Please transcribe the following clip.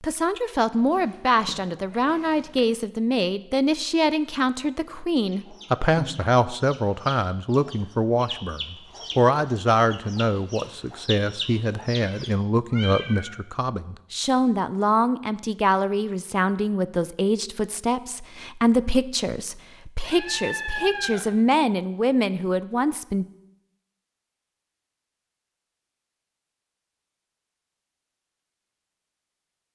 Cassandra felt more abashed under the round-eyed gaze of the maid than if she had encountered the queen. I passed the house several times looking for Washburn, for I desired to know what success he had had in looking up Mr. Cobbing. Shown that long, empty gallery resounding with those aged footsteps, and the pictures of men and women who had once been